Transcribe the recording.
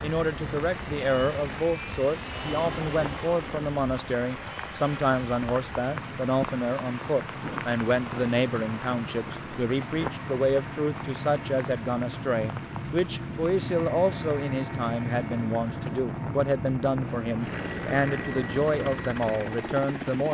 In order to correct the error of both sorts, he often went forth from the monastery, sometimes on horseback, but oftener on foot, and went to the neighboring townships, where he preached the way of truth to such as had gone astray, which Boisil also in his time had been wont to do. What had been done for him, and to the joy of them all, returned the more